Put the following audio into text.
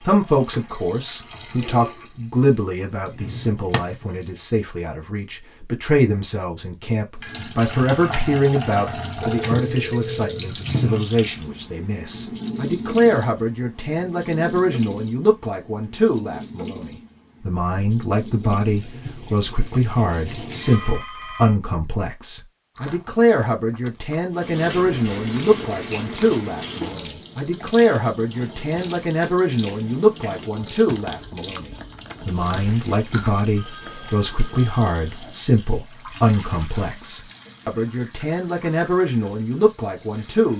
Some folks, of course, who talk glibly about the simple life when it is safely out of reach, betray themselves in camp by forever peering about for the artificial excitements of civilization which they miss. "I declare, Hubbard, you're tanned like an aboriginal, and you look like one too," laughed Maloney. The mind, like the body, grows quickly hard, simple, uncomplex. "I declare, Hubbard, you're tanned like an aboriginal, and you look like one too," laughed Maloney. "I declare, Hubbard, you're tanned like an aboriginal, and you look like one too," laughed Maloney. The mind, like the body, grows quickly hard, simple, uncomplex. "Hubbard, you're tanned like an aboriginal, and you look like one too."